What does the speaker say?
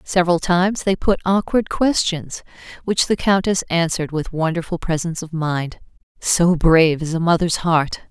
Several times they put awkward questions, which the Countess answered with wonderful presence of mind. So brave is a mother's heart!